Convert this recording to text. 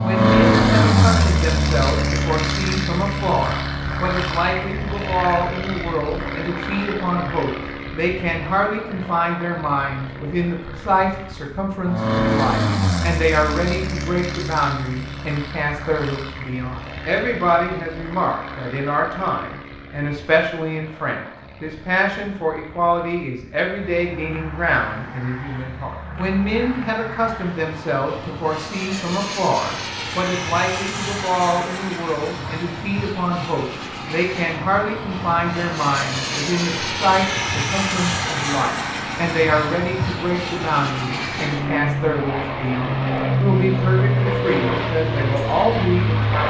When beings have accustomed themselves to foresee from afar what is likely to befall in the world and to feed upon hope, they can hardly confine their minds within the precise circumference of life, and they are ready to break the boundary and cast their looks beyond. Everybody has remarked that in our time, and especially in France, this passion for equality is every day gaining ground in the human heart. When men have accustomed themselves to foresee from afar what is likely to befall in the world and to feed upon hope, they can hardly confine their minds within the precise circumference of life, and they are ready to break the boundary and cast their looks beyond. They will be perfectly free because they will all be